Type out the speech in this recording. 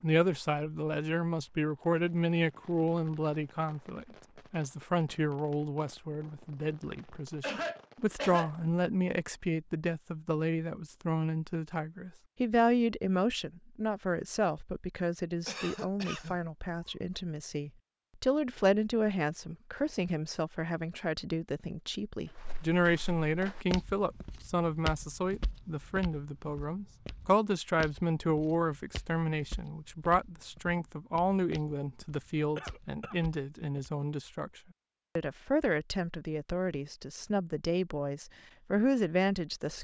On the other side of the ledger must be recorded many a cruel and bloody conflict, as the frontier rolled westward with deadly precision. Withdraw, and let me expiate the death of the lady that was thrown into the Tigris. He valued emotion, not for itself, but because it is the only final path to intimacy. Dillard fled into a hansom, cursing himself for having tried to do the thing cheaply. A generation later, King Philip, son of Massasoit, the friend of the Pilgrims, called his tribesmen to a war of extermination which brought the strength of all New England to the field and ended in his own destruction. A further attempt of the authorities to snub the day boys, for whose advantage the